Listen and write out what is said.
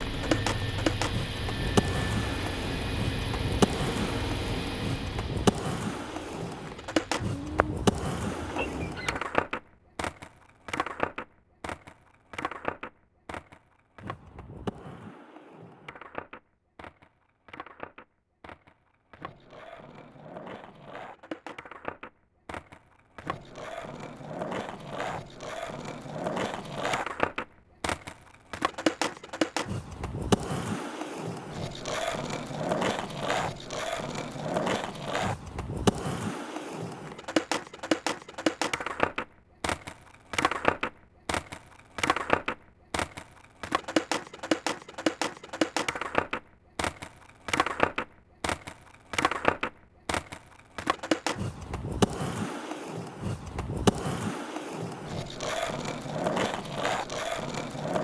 (no speech)